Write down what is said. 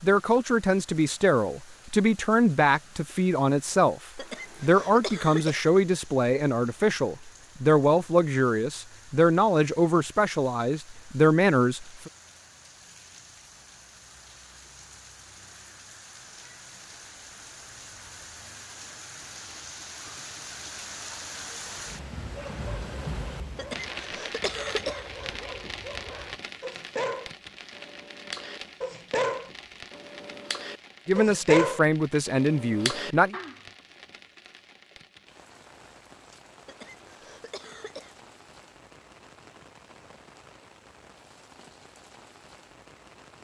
Their culture tends to be sterile, to be turned back to feed on itself. Their art becomes a showy display and artificial, their wealth luxurious, their knowledge over-specialized, their manners Given a state framed with this end in view, not